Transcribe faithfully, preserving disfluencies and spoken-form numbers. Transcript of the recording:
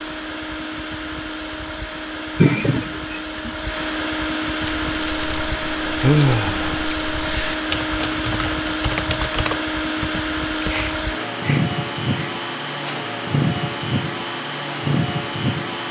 (no speech)